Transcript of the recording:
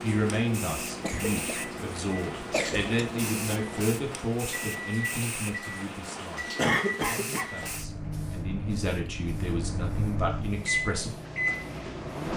He remained thus, mute, absorbed, evidently with no further thought of anything connected with his life. In his face and in his attitude there was nothing but inexpressible